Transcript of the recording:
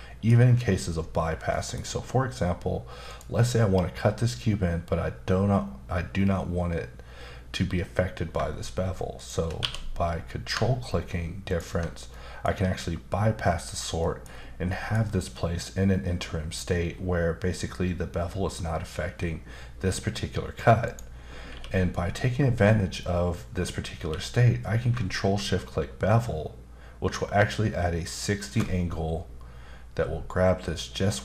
even in cases of bypassing. So for example, let's say I want to cut this cube in, but I do not want it to be affected by this bevel. So by control clicking difference, I can actually bypass the sort and have this place in an interim state where basically the bevel is not affecting this particular cut. And by taking advantage of this particular state, I can control shift click bevel, which will actually add a 60 angle that will grab this just